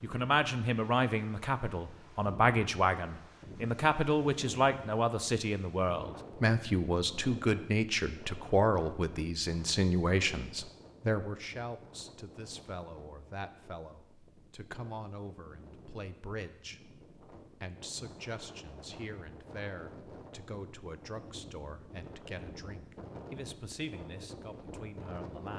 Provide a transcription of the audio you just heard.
You can imagine him arriving in the capital on a baggage wagon, in the capital which is like no other city in the world. Matthew was too good-natured to quarrel with these insinuations. There were shouts to this fellow or that fellow to come on over and play bridge, and suggestions here and there to go to a drugstore and get a drink. Edith, perceiving this, got between her and the man